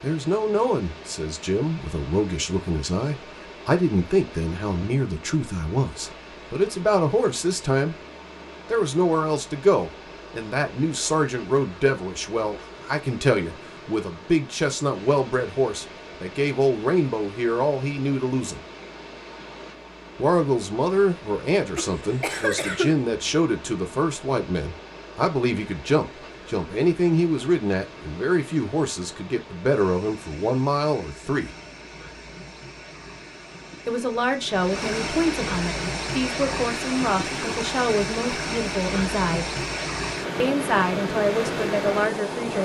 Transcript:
"There's no knowing," says Jim, with a roguish look in his eye. I didn't think then how near the truth I was. "But it's about a horse this time. There was nowhere else to go, and that new sergeant rode devilish well, I can tell you, with a big chestnut well-bred horse that gave old Rainbow here all he knew to lose him. Warrigal's mother or aunt or something was the gin that showed it to the first white men. I believe he could jump anything he was ridden at, and very few horses could get the better of him for 1 mile or 3. It was a large shell with many points upon it. These were coarse and rough, but the shell was most beautiful inside. Stay inside until I whispered that a larger creature